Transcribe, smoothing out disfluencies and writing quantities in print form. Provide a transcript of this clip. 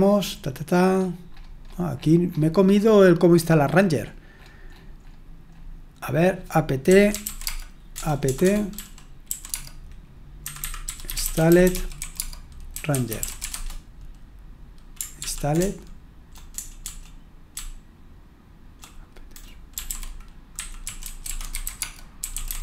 Aquí me he comido el cómo instalar Ranger. A ver, apt installed Ranger. Installed.